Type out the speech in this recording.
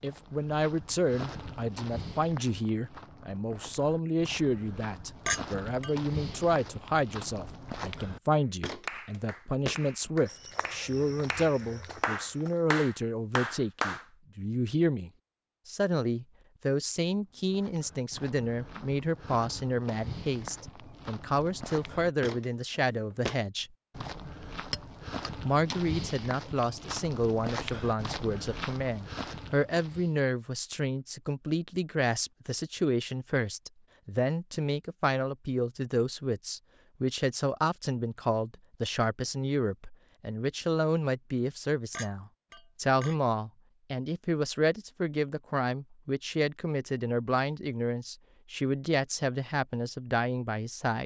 If when I return I do not find you here, I most solemnly assure you that, wherever you may try to hide yourself, I can find you, and that punishment swift, sure and terrible will sooner or later overtake you. Do you hear me?" Suddenly, those same keen instincts within her made her pause in her mad haste, and cower still farther within the shadow of the hedge. Marguerite had not lost a single one of Chauvelin's words of command. Her every nerve was strained to completely grasp the situation first, then to make a final appeal to those wits which had so often been called the sharpest in Europe, and which alone might be of service now. Tell him all, and if he was ready to forgive the crime which she had committed in her blind ignorance, she would yet have the happiness of dying by his side.